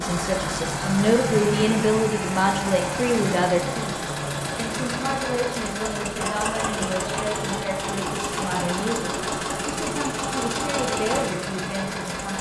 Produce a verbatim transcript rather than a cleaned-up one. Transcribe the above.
in such a system, notably the inability to modulate freely with other keys. Instant modulation is one of the phenomena which has been characteristic of modern music. This becomes one of the serious barriers to advancing